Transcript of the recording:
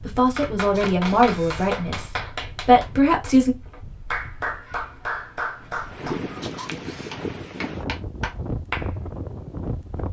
The faucet was already a marvel of brightness, but perhaps using